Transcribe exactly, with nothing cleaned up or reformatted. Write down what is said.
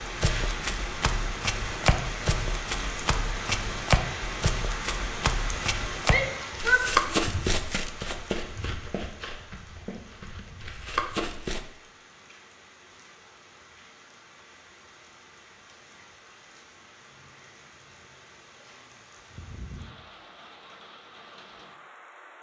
(no speech)